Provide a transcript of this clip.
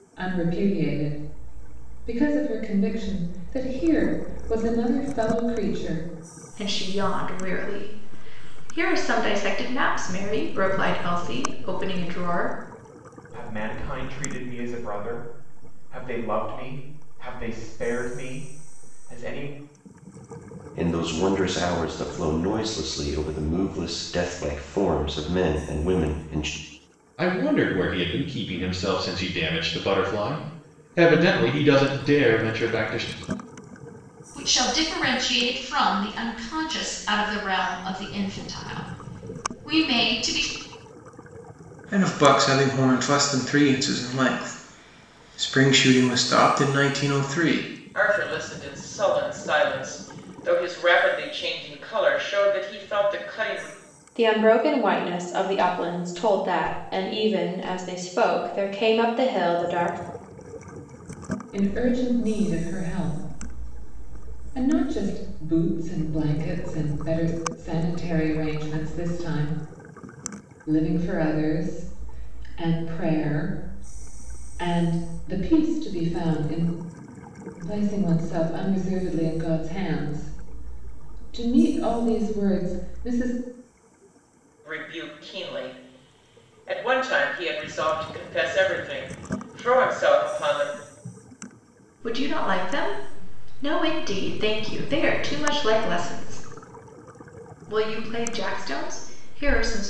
unrepudiated, because of her conviction that here was another fellow creature. And she yawned wearily. "Here are some dissected maps, Mary," replied Elsie, opening a drawer. "Have mankind treated me as a brother? Have they loved me? Have they spared me? Has any..." In those wondrous hours that flow noiselessly over the moveless, death-like forms of men and women and... I wondered where he had been keeping himself since he damaged the butterfly. Evidently he doesn't dare venture back to... which shall differentiate it from the unconscious out of the realm of the infantile. We may to be... Enough bucks hunting horns less than 3 inches in length. Spring shooting was stopped in 1903. Arthur listened in sullen silence, though his rapidly changing color showed that he felt the cutting... The unbroken whiteness of the uplands told that, and even as they spoke, there came up the hill the dark... in urgent need of her help. And not just boots and blankets and better sanitary arrangements this time. Living for others, and prayer, and the peace to be found in placing oneself unreservedly in God's hands. To meet all these words, Mrs. rebuked keenly. At one time he had resolved to confess everything, throw himself upon them. "Would you not like them?" "No, indeed, thank you. They are too much like lessons." "Will you play jackstones? Here are some